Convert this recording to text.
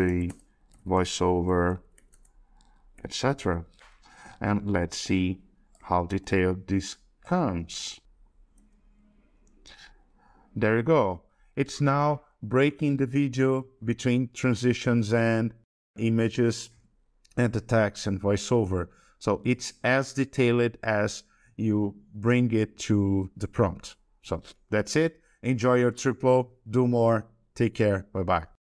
voiceover, etc. And let's see how detailed this comes. There you go. It's now breaking the video between transitions and images and the text and voiceover. So it's as detailed as you bring it to the prompt. So that's it. Enjoy your Triplo. Do more. Take care. Bye-bye.